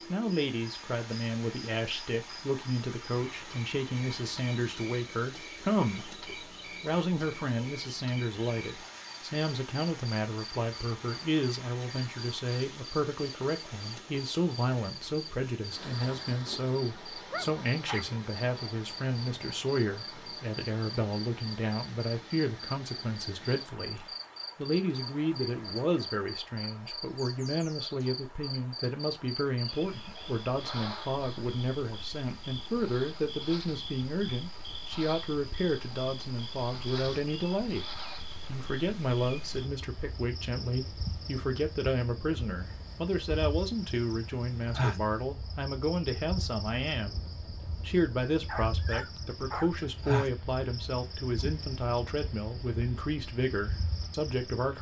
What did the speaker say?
"Now, ladies," cried the man with the ash stick, looking into the coach and shaking Mrs. Sanders to wake her. "Come!" Rousing her friend, Mrs. Sanders lighted. "Sam's account of the matter," replied Purford, "is, I will venture to say, a perfectly correct one. He is so violent, so prejudiced, and has been so anxious in behalf of his friend Mr. Sawyer," added Arabella, looking down, "but I fear the consequences dreadfully." The ladies agreed that it was very strange, but were unanimously of opinion that it must be very important, or Dodson and Fogg would never have sent, and further, that the business being urgent, she ought to repair to Dodson and Fogg's without any delay. "You forget, my love," said Mr. Pickwick gently, "you forget that I am a prisoner." "Mother said I wasn't to," rejoined Master Bartle. "I'm a-going to have some, I am." Cheered by this prospect, the precocious boy applied himself to his infantile treadmill with increased vigor. Subject of our